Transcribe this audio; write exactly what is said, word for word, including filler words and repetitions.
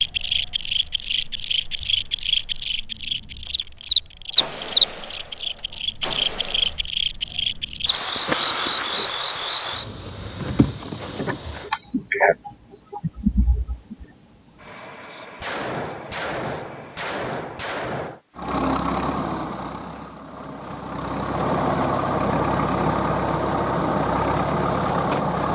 (no speech)